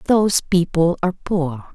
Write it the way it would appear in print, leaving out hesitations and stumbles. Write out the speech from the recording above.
those people are poor.